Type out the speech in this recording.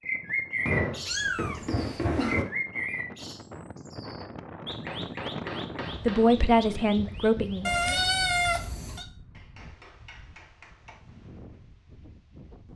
The boy put out his hand gropingly.